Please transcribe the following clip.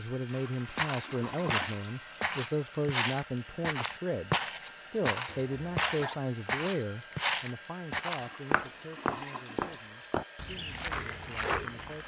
would have made him pass for an elegant man if those clothes had not been torn to shreds. Still, they did not show signs of wear, and the fine cloth in which the careful hands of the business soon repaid his collapse in the coat